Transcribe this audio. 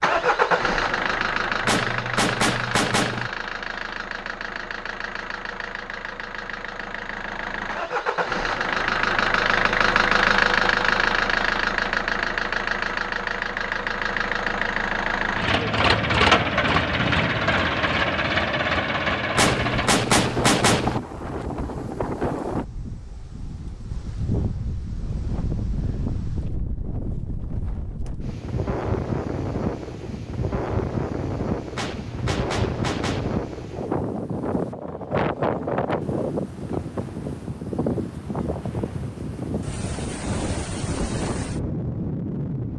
(no speech)